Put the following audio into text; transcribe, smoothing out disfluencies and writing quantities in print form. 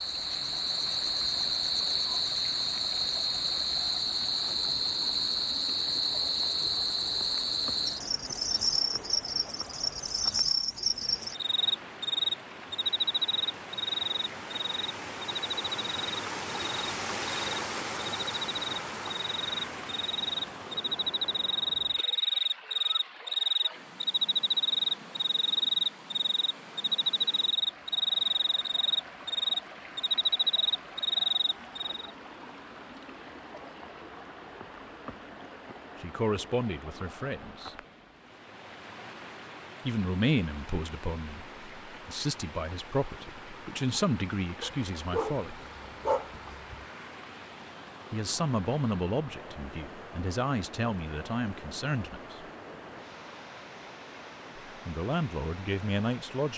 She corresponded with her friends. Even Romain imposed upon me, assisted by his property, which in some degree excuses my folly. He has some abominable object in view, and his eyes tell me that I am concerned in it. And the landlord gave me a night's lodging.